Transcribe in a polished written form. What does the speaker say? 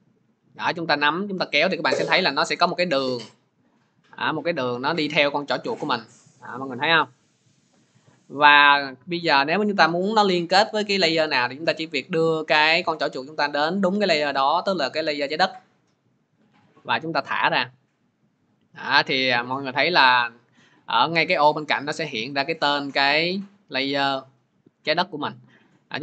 Đó, chúng ta nắm, chúng ta kéo thì các bạn sẽ thấy là nó sẽ có một cái đường. Đó, một cái đường nó đi theo con trỏ chuột của mình. Đó, mọi người thấy không? Và bây giờ nếu mà chúng ta muốn nó liên kết với cái layer nào thì chúng ta chỉ việc đưa cái con trỏ chuột chúng ta đến đúng cái layer đó, tức là cái layer trái đất. Và chúng ta thả ra. Đó, thì mọi người thấy là ở ngay cái ô bên cạnh nó sẽ hiện ra cái tên cái layer trái đất của mình.